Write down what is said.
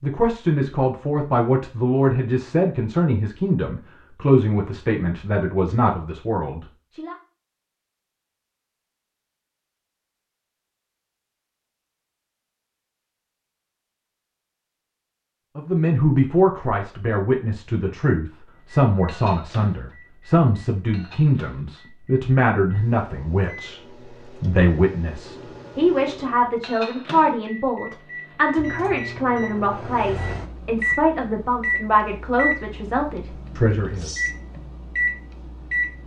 The question is called forth by what the Lord had just said concerning his kingdom, closing with the statement that it was not of this world. Of the men who before Christ bear witness to the truth, some were sawn asunder, some subdued kingdoms. It mattered nothing which. They witnessed. He wished to have the children hardy and bold, and encouraged climbing in rough clays, in spite of the bumps and ragged clothes which resulted. Treasure is.